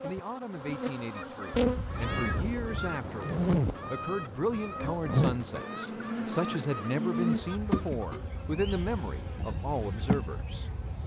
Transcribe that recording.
In the autumn of 1883, and for years afterward, occurred brilliant colored sunsets, such as had never been seen before, within the memory of all observers.